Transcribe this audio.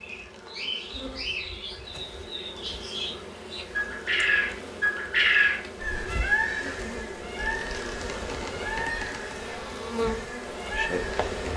(no speech)